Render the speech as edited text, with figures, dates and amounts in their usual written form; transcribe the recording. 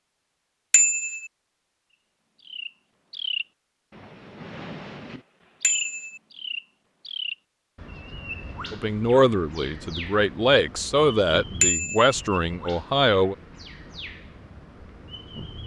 Sloping northerly to the Great Lakes so that the westering Ohio